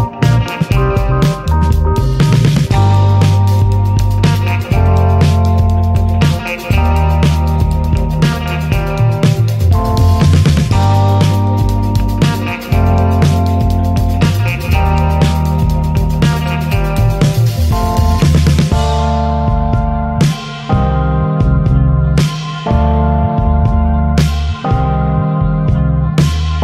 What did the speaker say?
(no speech)